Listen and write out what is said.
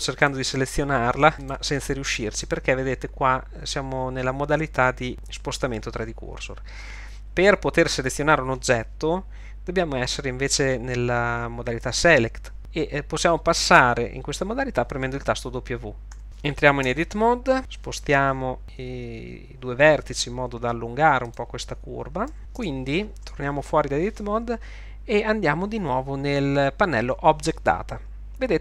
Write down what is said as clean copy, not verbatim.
cercando di selezionarla ma senza riuscirci, perché vedete qua siamo nella modalità di spostamento 3D cursor. Per poter selezionare un oggetto dobbiamo essere invece nella modalità select e possiamo passare in questa modalità premendo il tasto W. Entriamo in edit mode, spostiamo i due vertici in modo da allungare un po' questa curva, quindi torniamo fuori da edit mode e andiamo di nuovo nel pannello object data.